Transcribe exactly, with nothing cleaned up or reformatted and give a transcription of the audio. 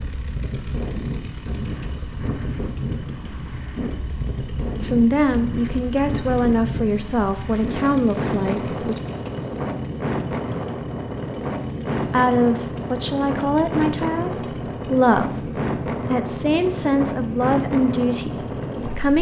From them, you can guess well enough for yourself what a town looks like. Out of, what shall I call it, my child? Love. That same sense of love and duty.